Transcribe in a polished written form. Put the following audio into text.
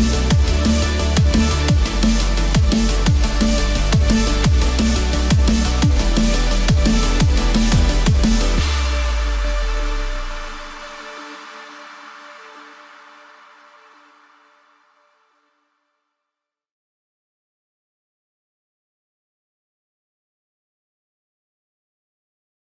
(no speech)